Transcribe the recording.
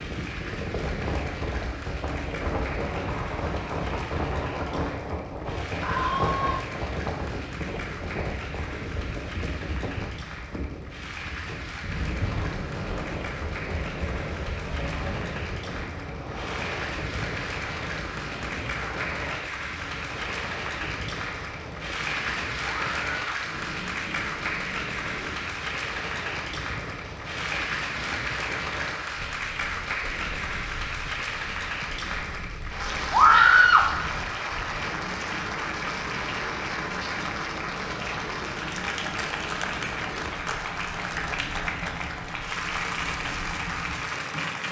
(no speech)